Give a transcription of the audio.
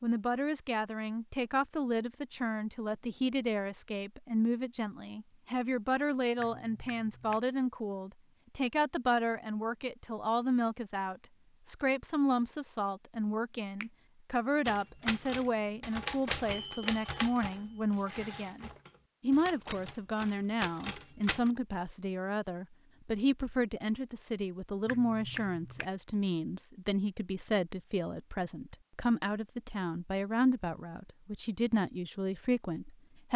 When the butter is gathering, take off the lid of the churn to let the heated air escape, and move it gently. Have your butter ladle and pan scalded and cooled. Take out the butter and work it till all the milk is out. Scrape some lumps of salt and work in, cover it up, and set away in a cool place till the next morning, when work it again. He might, of course, have gone there now, in some capacity or other, but he preferred to enter the city with a little more assurance as to means than he could be said to feel at present. Come out of the town by a roundabout route, which he did not usually frequent,